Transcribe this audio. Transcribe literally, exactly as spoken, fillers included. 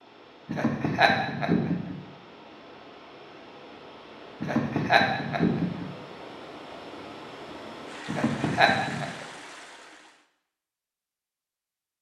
(no speech)